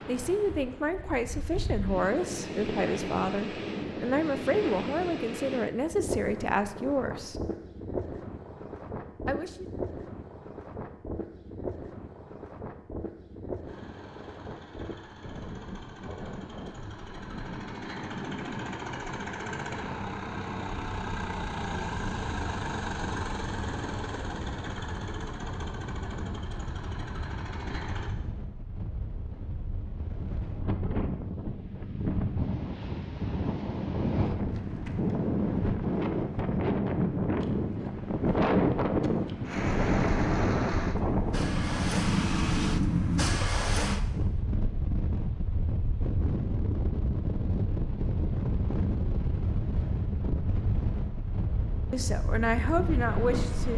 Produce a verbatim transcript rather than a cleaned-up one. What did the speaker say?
They seem to think mine quite sufficient, Horace, replied his father, and I'm afraid will hardly consider it necessary to ask yours. I wish you... So, and I hope you not wish to